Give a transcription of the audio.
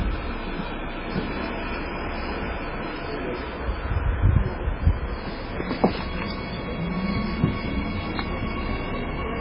(no speech)